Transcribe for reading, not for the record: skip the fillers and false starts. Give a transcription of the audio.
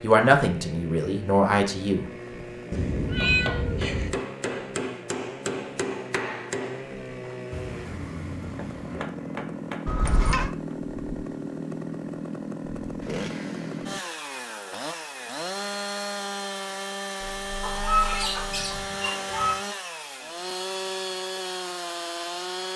You are nothing to me, really, nor I to you.